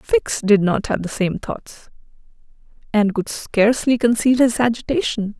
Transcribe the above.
Fix did not have the same thoughts, and could scarcely conceal his agitation.